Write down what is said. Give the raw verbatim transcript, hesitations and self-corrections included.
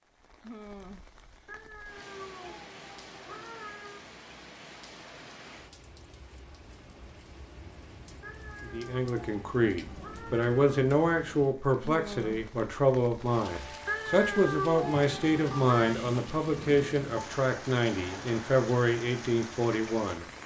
Hmm. The Anglican Creed. But I was in no actual Hmm. perplexity or trouble of mind. Such was about my state of mind on the publication of Tract ninety in February eighteen forty-one.